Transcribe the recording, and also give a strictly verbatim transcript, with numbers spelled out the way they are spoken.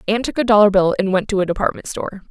Anne took a dollar bill and went to a department store.